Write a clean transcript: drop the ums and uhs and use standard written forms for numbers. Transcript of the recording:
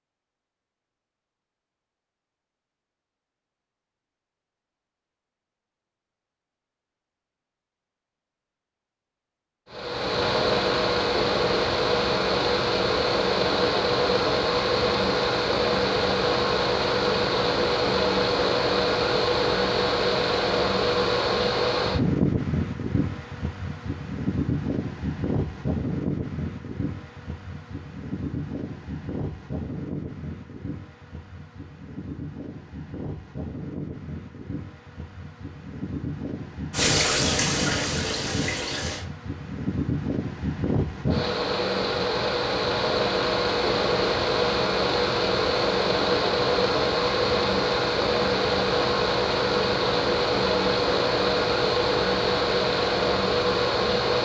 (no speech)